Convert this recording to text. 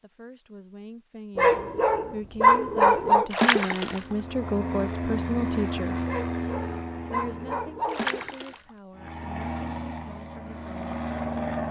The first was Wang Fengyan, who came with us into Hunan as Mr. Goforth's personal teacher. There is nothing too great for his power and nothing too small for his learning.